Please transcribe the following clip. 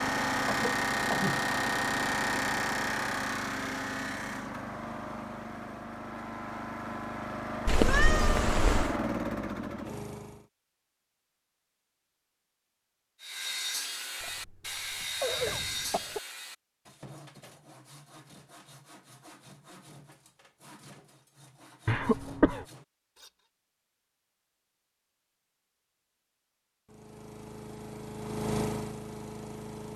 (no speech)